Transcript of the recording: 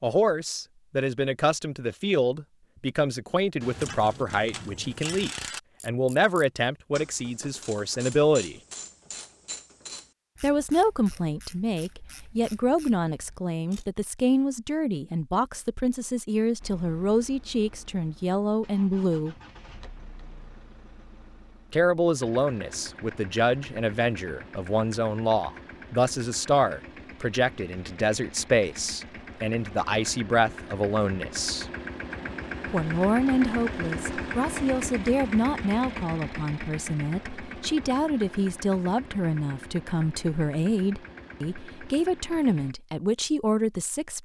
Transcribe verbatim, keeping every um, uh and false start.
A horse that has been accustomed to the field becomes acquainted with the proper height which he can leap, and will never attempt what exceeds his force and ability. There was no complaint to make, yet Grognon exclaimed that the skein was dirty and boxed the princess's ears till her rosy cheeks turned yellow and blue. Terrible is aloneness with the judge and avenger of one's own law. Thus is a star projected into desert space and into the icy breath of aloneness. Forlorn and hopeless, Graciosa dared not now call upon Percinet. She doubted if he still loved her enough to come to her aid. He gave a tournament at which he ordered the six